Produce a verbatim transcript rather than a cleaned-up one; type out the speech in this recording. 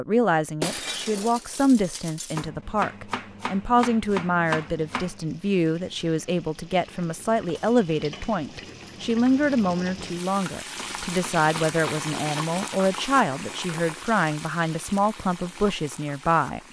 Realizing it, she had walked some distance into the park, and pausing to admire a bit of distant view that she was able to get from a slightly elevated point, she lingered a moment or two longer, to decide whether it was an animal or a child that she heard crying behind a small clump of bushes nearby.